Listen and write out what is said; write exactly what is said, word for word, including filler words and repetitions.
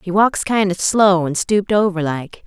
He walks kinda slow and stooped over like.